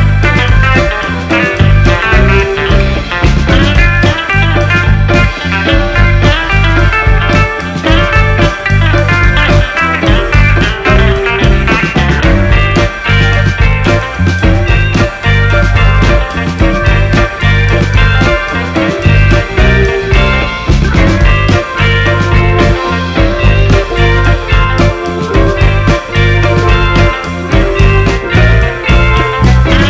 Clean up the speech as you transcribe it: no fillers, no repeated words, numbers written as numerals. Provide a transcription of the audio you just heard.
(no speech)